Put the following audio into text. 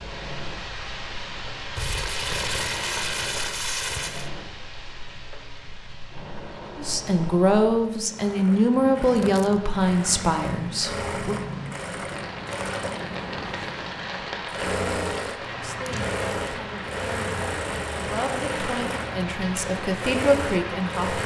And groves and innumerable yellow pine spires. Above the 20th entrance of Cathedral Creek and Hoffman.